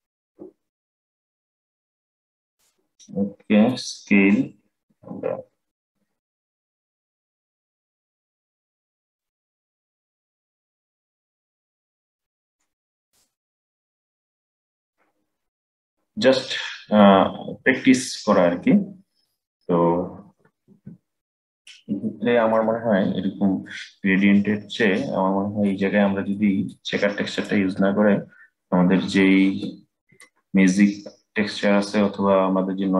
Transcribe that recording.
Okay, scale. Just practice করা আর কি। তো এক্ষেত্রে আমার মনে হয় এরকম গ্রেডিয়েন্টের চেয়ে আমার মনে হয় এই জায়গায় আমরা যদি চেকার টেক্সচারটা ইউজ না করে আমাদের যেই ম্যাজিক টেক্সচার আছে অথবা আমাদের যে